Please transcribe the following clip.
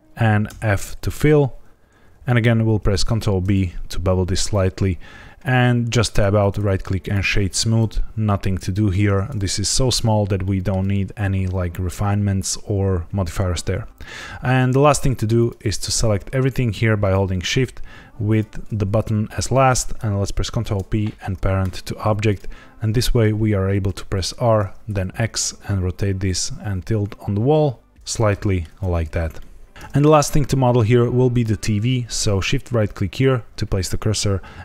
and F to fill. And again, we'll press Ctrl B to bevel this slightly and just tab out, right click and shade smooth. Nothing to do here. This is so small that we don't need any like refinements or modifiers there. And the last thing to do is to select everything here by holding Shift with the button as last, and let's press Ctrl P and parent to object, and this way we are able to press R, then X, and rotate this and tilt on the wall slightly like that. And the last thing to model here will be the TV, so Shift right click here to place the cursor